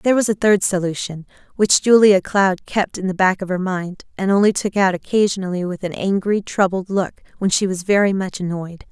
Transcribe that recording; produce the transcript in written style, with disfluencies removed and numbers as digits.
There was a third solution, which Julia Cloud kept in the back of her mind and only took out occasionally with an angry, troubled look when she was very much annoyed.